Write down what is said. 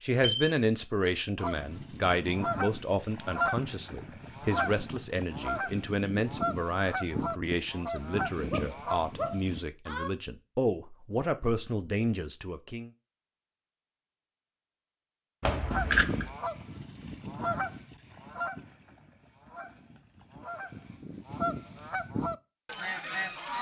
She has been an inspiration to man, guiding, most often unconsciously, his restless energy into an immense variety of creations in literature, art, music, and religion. Oh, what are personal dangers to a king?